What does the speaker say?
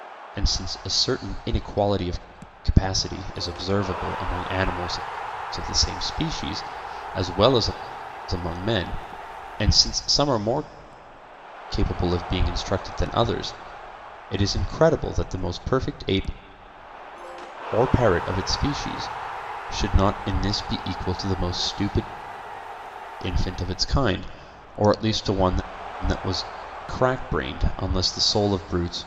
And since a certain inequality of capacity is observable among animals of the same species, as well as among men, and since some are more capable of being instructed than others, it is incredible that the most perfect ape or parrot of its species should not in this be equal to the most stupid infant of its kind, or at least to one that was crack-brained, unless the soul of brutes